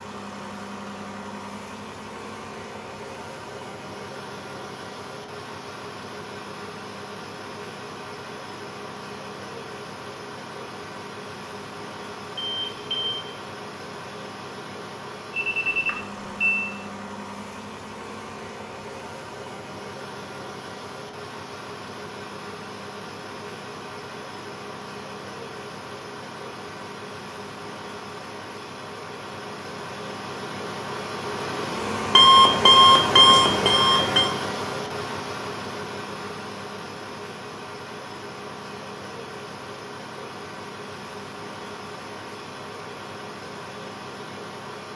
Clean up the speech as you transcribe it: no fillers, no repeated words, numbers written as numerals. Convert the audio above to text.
(no speech)